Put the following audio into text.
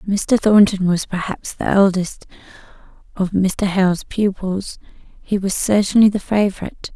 Mr. Thornton was perhaps the eldest of Mr. Hale's pupils. He was certainly the favourite,